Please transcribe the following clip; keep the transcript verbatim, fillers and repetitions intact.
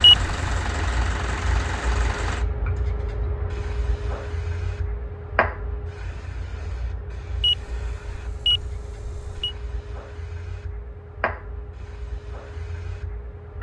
(no speech)